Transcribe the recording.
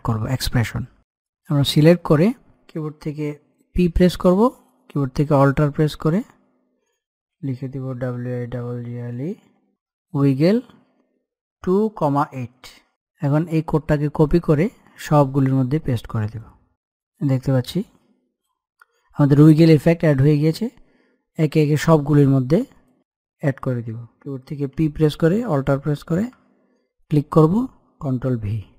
করব এক্সপ্রেশন। আমরা সিলেক্ট করে কিবোর্ড থেকে পি প্রেস করব, কিবোর্ড থেকে অল্টার প্রেস করে লিখে দিব WIGGLE উইগেল 2,8। এখন এই কোডটাকে কপি করে সবগুলোর মধ্যে পেস্ট করে দেব। দেখতে পাচ্ছি আমাদের উইগেল ইফেক্ট অ্যাড হয়ে গিয়েছে। একে একে সবগুলোর মধ্যে অ্যাড করে দিব। কিবোর্ড থেকে পি প্রেস করে অল্টার প্রেস করে ক্লিক করব, কন্ট্রোল ভি।